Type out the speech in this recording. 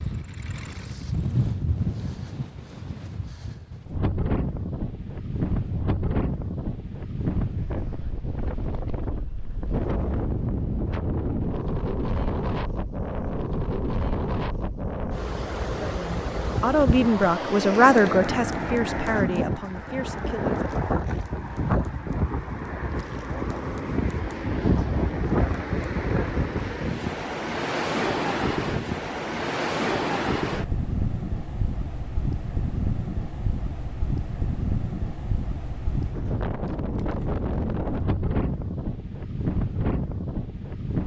Otto Liedenbrock was a rather grotesque fierce parody upon the fierce Achilles of Homer.